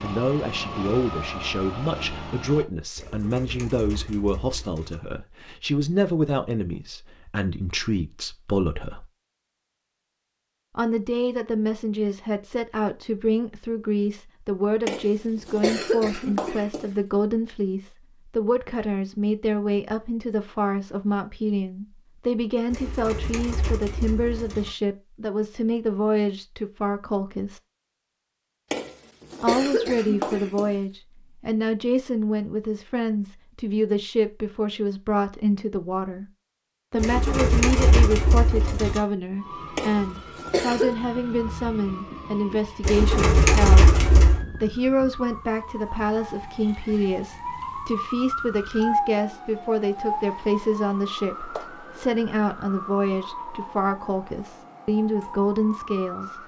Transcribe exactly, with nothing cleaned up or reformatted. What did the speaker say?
And though as she grew older she showed much adroitness in managing those who were hostile to her, she was never without enemies, and intrigues followed her. On the day that the messengers had set out to bring through Greece the word of Jason's going forth in quest of the Golden Fleece, the woodcutters made their way up into the forests of Mount Pelion. They began to fell trees for the timbers of the ship that was to make the voyage to far Colchis. All was ready for the voyage, and now Jason went with his friends to view the ship before she was brought into the water. The matter was immediately reported to the governor, and, Poseidon having been summoned, an investigation was held. The heroes went back to the palace of King Peleus to feast with the king's guests before they took their places on the ship, setting out on the voyage to far Colchis, gleamed with golden scales.